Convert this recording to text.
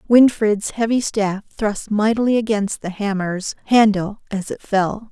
Winfried's heavy staff thrust mightily against the hammer's handle as it fell.